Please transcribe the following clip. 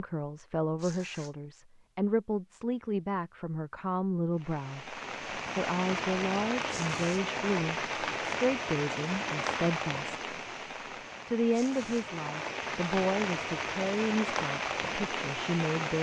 curls fell over her shoulders and rippled sleekly back from her calm little brow. Her eyes were large and grayish-blue, straight-gazing and steadfast. To the end of his life, the boy was to carry in his heart the picture she made